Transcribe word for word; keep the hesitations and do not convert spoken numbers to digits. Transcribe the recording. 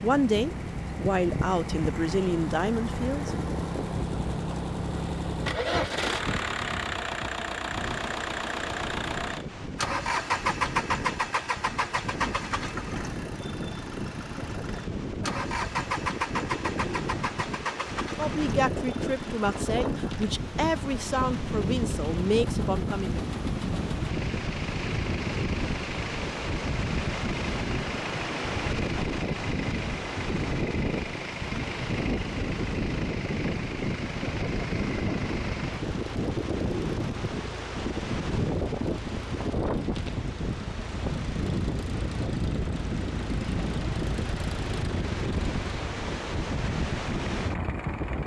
One day, while out in the Brazilian diamond fields, obligatory trip to Marseille, which every sound provincial makes upon coming home.